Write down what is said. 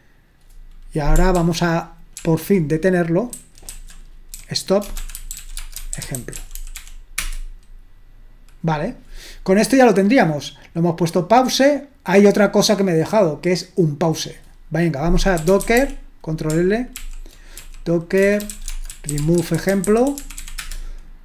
Y ahora vamos a por fin detenerlo. Stop. Ejemplo. Vale. Con esto ya lo tendríamos. Lo hemos puesto pause. Hay otra cosa que me he dejado, que es un pause. Venga, vamos a docker, control L, docker, remove ejemplo,